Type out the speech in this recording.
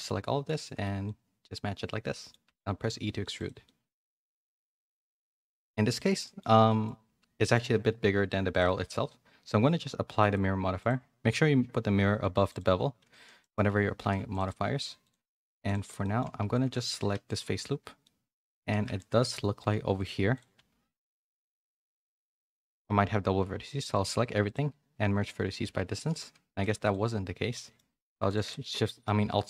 select all of this and just match it like this. Now press E to extrude. In this case, it's actually a bit bigger than the barrel itself. So I'm going to just apply the mirror modifier. Make sure you put the mirror above the bevel whenever you're applying modifiers. And for now, I'm going to just select this face loop. And it does look like over here I might have double vertices. So I'll select everything and merge vertices by distance. I guess that wasn't the case. I'll just shift, Alt